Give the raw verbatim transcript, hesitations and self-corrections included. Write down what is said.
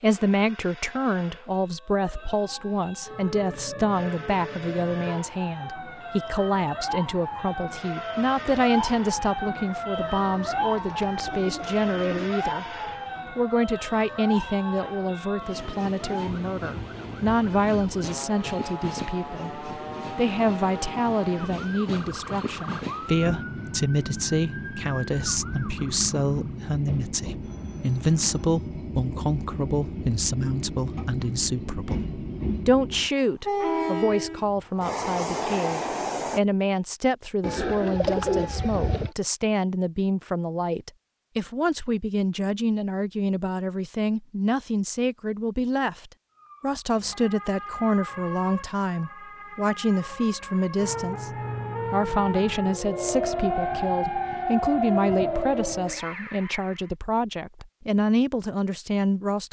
As the magter turned, Ulf's breath pulsed once, and death stung the back of the other man's hand. He collapsed into a crumpled heap. Not that I intend to stop looking for the bombs or the jump space generator either. We're going to try anything that will avert this planetary murder. Non-violence is essential to these people. They have vitality without needing destruction. Fear, timidity, cowardice, and pusillanimity. Invincible, unconquerable, insurmountable, and insuperable. Don't shoot! A voice called from outside the cave, and a man stepped through the swirling dust and smoke to stand in the beam from the light. If once we begin judging and arguing about everything, nothing sacred will be left. Rostov stood at that corner for a long time, watching the feast from a distance. Our Foundation has had six people killed, including my late predecessor in charge of the project. And unable to understand Rostov's